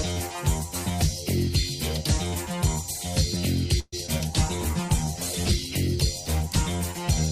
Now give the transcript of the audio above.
(no speech)